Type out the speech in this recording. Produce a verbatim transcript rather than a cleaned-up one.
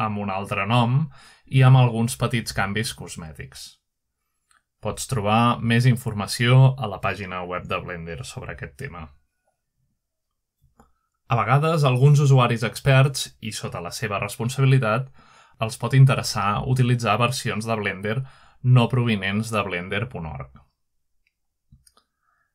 amb un altre nom i amb alguns petits canvis cosmètics. Pots trobar més informació a la pàgina web de Blender sobre aquest tema. A vegades, alguns usuaris experts, i sota la seva responsabilitat, els pot interessar utilitzar versions de Blender no provinents de blender punt org.